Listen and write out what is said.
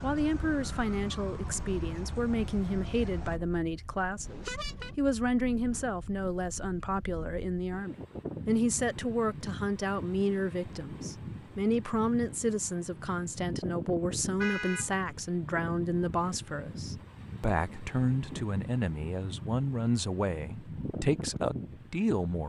While the emperor's financial expedients were making him hated by the moneyed classes, he was rendering himself no less unpopular in the army, and he set to work to hunt out meaner victims. Many prominent citizens of Constantinople were sewn up in sacks and drowned in the Bosphorus. Back turned to an enemy as one runs away takes a deal more